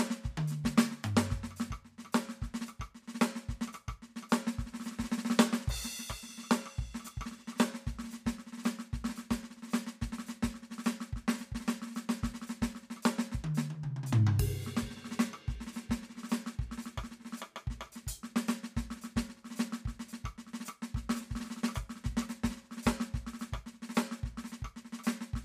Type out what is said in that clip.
(no speech)